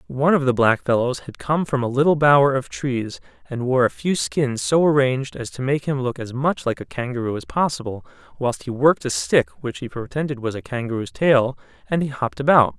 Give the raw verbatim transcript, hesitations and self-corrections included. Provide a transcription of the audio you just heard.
One of the blackfellows had come from a little bower of trees and wore a few skins so arranged as to make him look as much like a kangaroo as possible, whilst he worked a stick which he pretended was a kangaroo's tail, and he hopped about.